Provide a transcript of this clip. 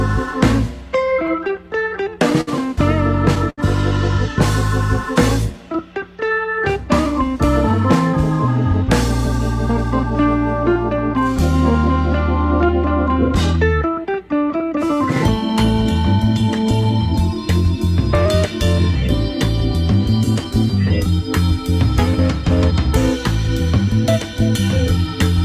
(no speech)